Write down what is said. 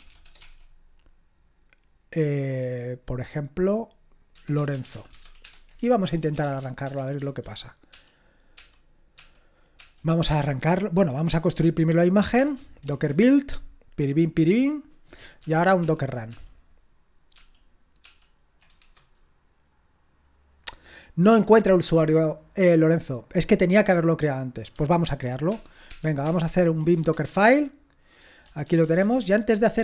por ejemplo, Lorenzo. Y vamos a intentar arrancarlo a ver lo que pasa. Vamos a arrancarlo. Bueno, vamos a construir primero la imagen. Docker build, piribín, piribín. Y ahora un docker run. No encuentra el usuario Lorenzo. Es que tenía que haberlo creado antes. Pues vamos a crearlo. Venga, vamos a hacer un vim dockerfile. Aquí lo tenemos. Y antes de hacer